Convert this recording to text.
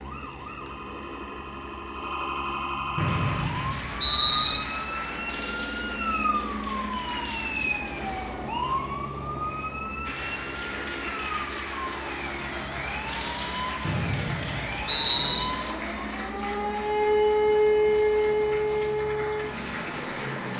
(no speech)